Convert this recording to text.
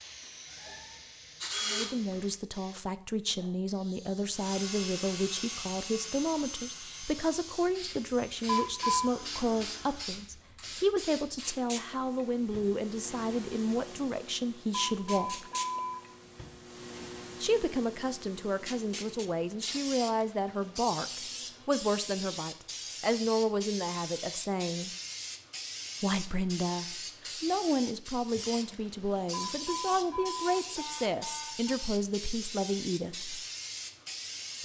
He made them notice the tall factory chimneys on the other side of the river, which he called his thermometers, because according to the direction in which the smoke curled upwards, he was able to tell how the wind blew and decided in what direction he should walk. She had become accustomed to her cousin's little ways, and she realized that her bark was worse than her bite, as Norma was in the habit of saying. "Why, Brenda, no one is probably going to be to blame, for the bazaar will be a great success," interposed the peace-loving Edith.